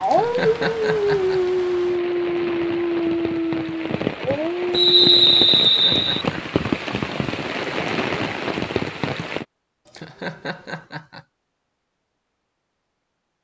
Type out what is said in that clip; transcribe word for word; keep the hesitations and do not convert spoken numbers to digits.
(no speech)